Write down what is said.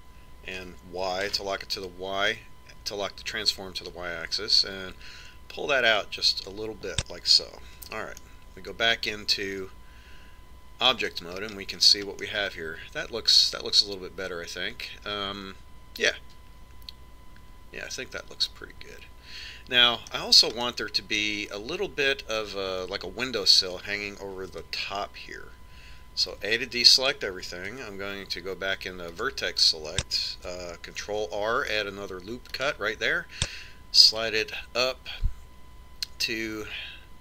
and Y to lock it to the Y, to lock the transform to the Y-axis, and pull that out just a little bit like so. Alright, we go back into object mode and we can see what we have here. That looks a little bit better, I think. Yeah, I think that looks pretty good. Now, I also want there to be a little bit of like a windowsill hanging over the top here. So A to deselect everything. I'm going to go back into vertex select, Control R, add another loop cut right there, slide it up to